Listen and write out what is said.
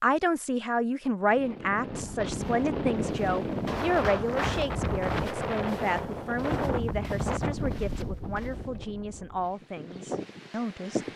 I don't see how you can write and act such splendid things, Joe. You're a regular Shakespeare, exclaimed Beth, who firmly believed that her sisters were gifted with wonderful genius in all things. Noticed